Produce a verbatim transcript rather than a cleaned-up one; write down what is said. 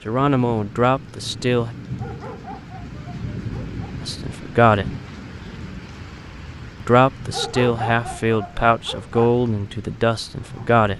Geronimo dropped the steel. I forgot it. Dropped the still half-filled pouch of gold into the dust and forgot it.